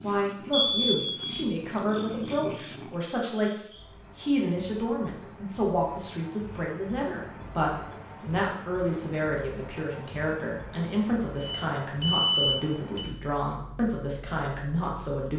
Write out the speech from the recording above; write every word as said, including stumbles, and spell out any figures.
Why, look, you. She may cover it with a brooch, or such like heathenish adornment, and so walk the streets as brave as ever. But in that early severity of the Puritan character, an inference of this kind could not so indubitably be drawn. Inference of this kind could not so indubitably